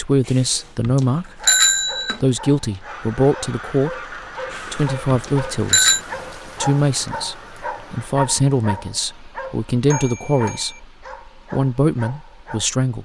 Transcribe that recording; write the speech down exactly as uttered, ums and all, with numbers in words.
to witness the nomarch. Those guilty were brought to the court, twenty-five earth tillers, two masons, and five sandal makers were condemned to the quarries. One boatman was strangled.